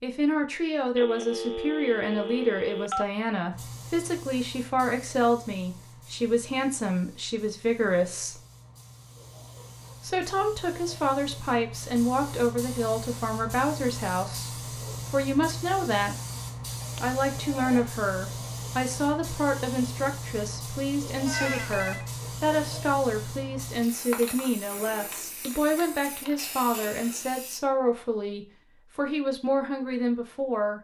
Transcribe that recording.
If in our trio there was a superior and a leader, it was Diana. Physically, she far excelled me. She was handsome, she was vigorous. So Tom took his father's pipes and walked over the hill to Farmer Bowser's house. For you must know that I like to learn of her. I saw the part of instructress pleased and suited her, that of scholar pleased and suited me no less. The boy went back to his father and said sorrowfully, for he was more hungry than before,